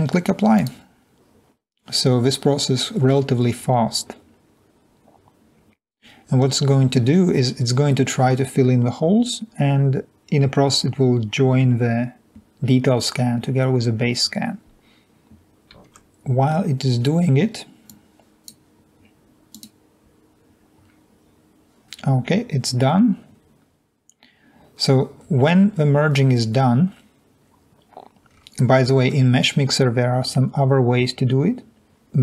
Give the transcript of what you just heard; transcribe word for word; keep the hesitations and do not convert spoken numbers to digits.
and click apply. So this process is relatively fast. And what it's going to do is it's going to try to fill in the holes, and in the process it will join the detail scan together with the base scan. While it is doing it, okay, it's done. So when the merging is done, by the way, in Mesh Mixer there are some other ways to do it.